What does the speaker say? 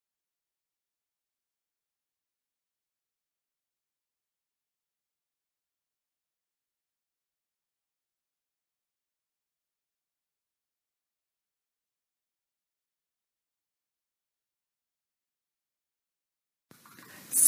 (no speech)